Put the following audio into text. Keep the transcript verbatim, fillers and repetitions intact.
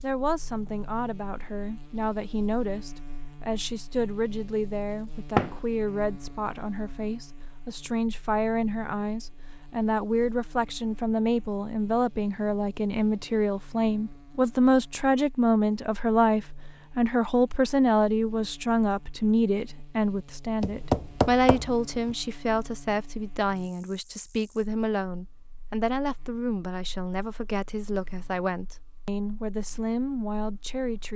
There was something odd about her, now that he noticed, as she stood rigidly there with that queer red spot on her face, a strange fire in her eyes, and that weird reflection from the maple enveloping her like an immaterial flame. It was the most tragic moment of her life, and her whole personality was strung up to meet it and withstand it. My lady told him she felt herself to be dying and wished to speak with him alone, and then I left the room, but I shall never forget his look as I went. Where the slim wild cherry tree